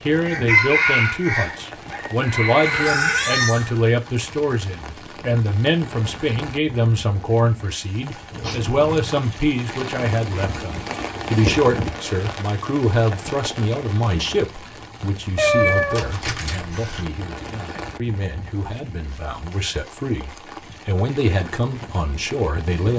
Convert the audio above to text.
Here they built them 2 huts, one to lodge in and one to lay up their stores in. And the men from Spain gave them some corn for seed, as well as some peas which I had left them. To be short, sir, my crew have thrust me out of my ship, which you see out there, and have left me here to die. 3 men who had been bound were set free, and when they had come on shore, they lay